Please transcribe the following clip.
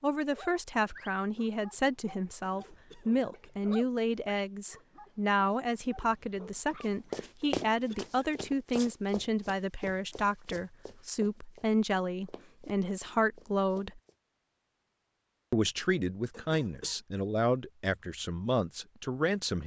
Over the first half-crown he had said to himself, "Milk and new-laid eggs." Now, as he pocketed the second, he added the other two things mentioned by the parish doctor, soup and jelly, and his heart glowed. He was treated with kindness and allowed, after some months, to ransom